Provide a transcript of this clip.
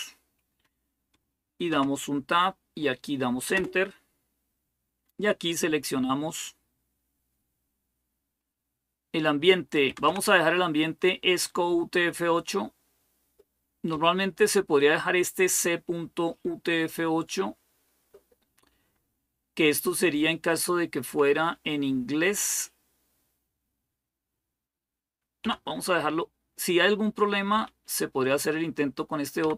y damos un tab y aquí damos enter y aquí seleccionamos el ambiente. Vamos a dejar el ambiente ESCO-UTF-8. Normalmente se podría dejar este C.UTF-8, que esto sería en caso de que fuera en inglés. No, vamos a dejarlo. Si hay algún problema, se podría hacer el intento con este otro.